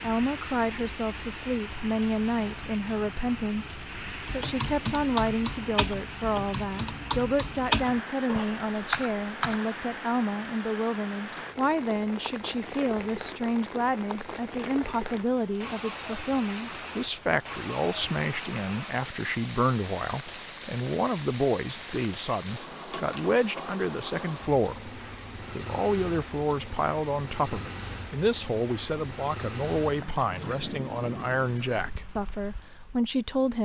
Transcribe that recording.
Alma cried herself to sleep many a night in her repentance, but she kept on writing to Gilbert for all that. Gilbert sat down suddenly on a chair and looked at Alma in bewilderment. Why then should she feel this strange gladness at the impossibility of its fulfillment? This factory all smashed in after she'd burned a while, and one of the boys, Dave Sodden, got wedged under the second floor, with all the other floors piled on top of it. In this hole we set a block of Norway pine resting on an iron jack. Buffer, when she told him